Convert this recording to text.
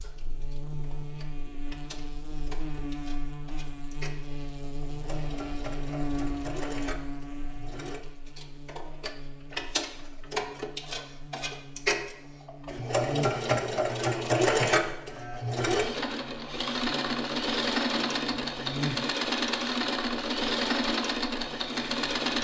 (no speech)